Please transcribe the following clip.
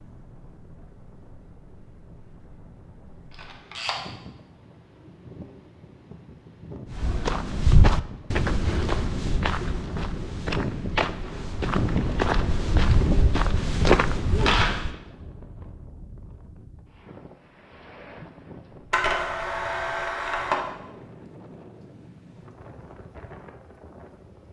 (no speech)